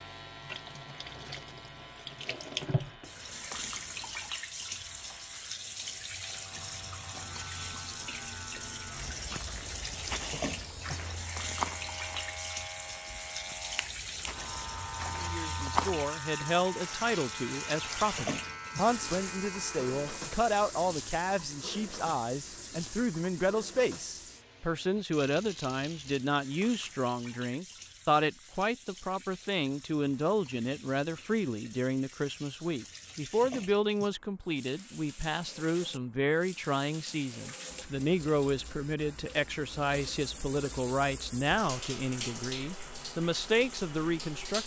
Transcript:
Had held a title to as property. Hans went into the stable, cut out all the calves and sheep's eyes, and threw them in Gretel's face. Persons who at other times did not use strong drink thought it quite the proper thing to indulge in it rather freely during the Christmas week. Before the building was completed, we passed through some very trying seasons. The Negro is permitted to exercise his political rights now to any degree. The mistakes of the Reconstruction